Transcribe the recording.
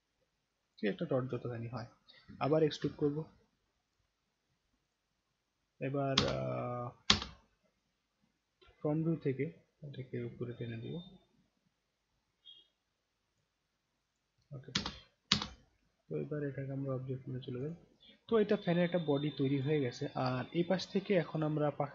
একটা ডট যতখানি হয়, আবার এক্সট্রুড করব। এবার ফ্রন্ট ভিউ থেকে এটাকে উপরে টেনে দিব। ওকে, তো এবার এটাকে আমরা অবজেক্ট মোডে চলে যাই। তো এটা ফ্যানের একটা বডি তৈরি হয়ে গেছে। আর এই পাশ থেকে এখন আমরা